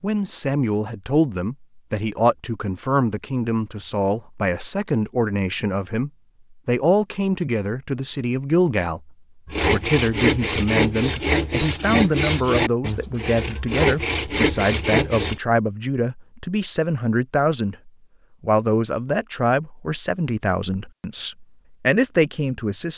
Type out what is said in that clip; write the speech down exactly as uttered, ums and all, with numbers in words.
When Samuel had told them that he ought to confirm the kingdom to Saul by a second ordination of him, they all came together to the city of Gilgal, for thither did he command them, and he found the number of those that were gathered together, besides that of the tribe of Judah, to be seven hundred thousand, while those of that tribe were seventy thousand. And if they came to assist